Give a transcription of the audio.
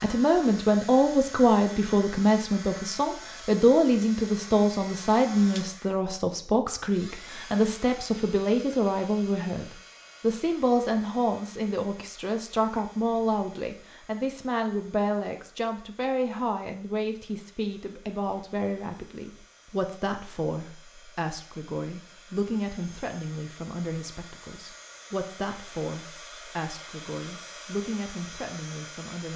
At a moment when all was quiet before the commencement of the song, a door leading to the stalls on the side nearest the Rostóvs' box creaked, and the steps of a belated arrival were heard. The cymbals and horns in the orchestra struck up more loudly, and this man with bare legs jumped very high and waved his feet about very rapidly. "What's that for?" asked Gregori, looking at him threateningly from under his spectacles. "What's that for?" asked Gregori, looking at him threateningly from under his spectacles.